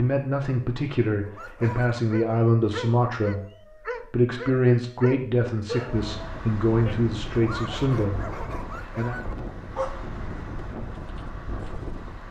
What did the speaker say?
He met nothing particular in passing the island of Sumatra, but experienced great death and sickness in going through the Straits of Sunda.